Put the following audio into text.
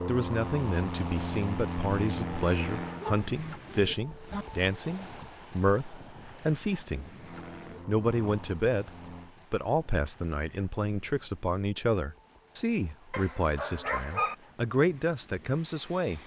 There was nothing then to be seen but parties of pleasure, hunting, fishing, dancing, mirth, and feasting. Nobody went to bed, but all passed the night in playing tricks upon each other. "See," replied Sister Anne, "a great dust that comes this way."